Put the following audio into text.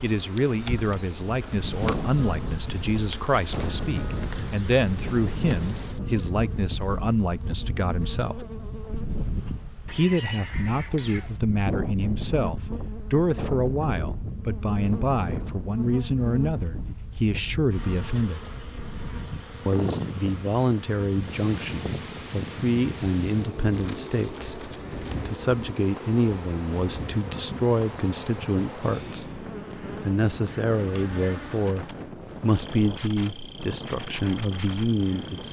It is really either of his likeness or unlikeness to Jesus Christ we speak, and then through him his likeness or unlikeness to God himself. He that hath not the root of the matter in himself dureth for a while, but by and by, for one reason or another, he is sure to be offended. Was the voluntary junction of free and independent states. To subjugate any of them was to destroy constituent parts, and necessarily, therefore, must be the destruction of the Union itself.